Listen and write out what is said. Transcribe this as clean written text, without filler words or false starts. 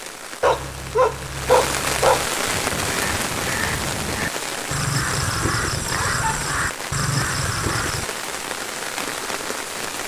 (no speech)